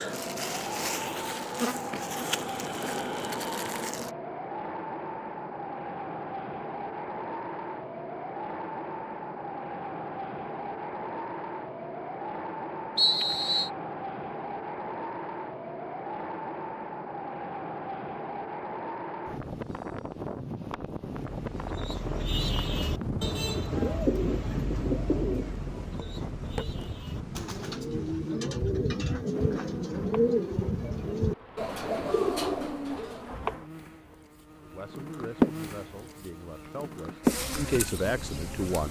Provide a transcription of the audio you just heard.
Lessened the risk of the vessel being left helpless in case of accident to water.